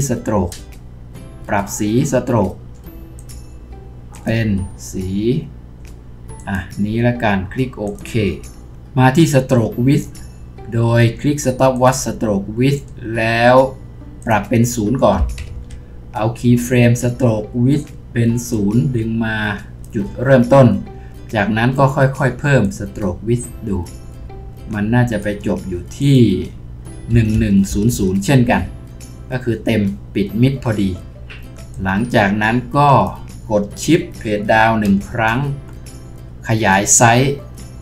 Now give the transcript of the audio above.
สโตรกปรับสีสโตรกเป็นสีนี้ละกันคลิกโอเคมาที่ Stroke Width โดยคลิก Stop Watch Stroke Width แล้วปรับเป็น0ก่อนเอา Keyframe Stroke Width เป็น0ดึงมาจุดเริ่มต้นจากนั้นก็ค่อยๆเพิ่ม Stroke Width ดูมันน่าจะไปจบอยู่ที่1100เช่นกันก็คือเต็มปิดมิดพอดีหลังจากนั้นก็กดชิปเพจดาว1ครั้งขยายไซส์